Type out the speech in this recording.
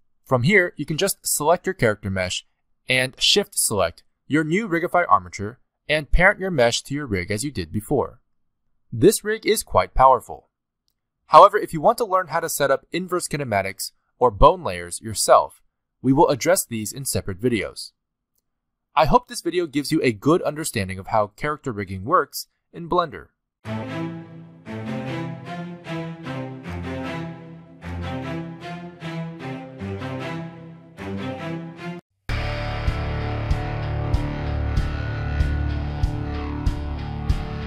From here, you can just select your character mesh and shift select your new Rigify armature and parent your mesh to your rig as you did before. This rig is quite powerful. However, if you want to learn how to set up inverse kinematics or bone layers yourself, we will address these in separate videos. I hope this video gives you a good understanding of how character rigging works in Blender.